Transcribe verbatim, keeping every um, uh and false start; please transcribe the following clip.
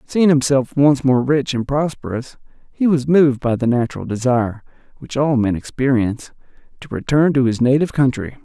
Seeing himself once more rich and prosperous, he was moved by the natural desire, which all men experience, to return to his native country.